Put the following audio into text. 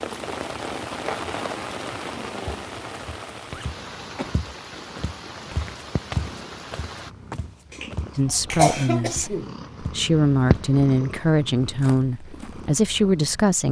In sprightliness, she remarked in an encouraging tone, as if she were discussing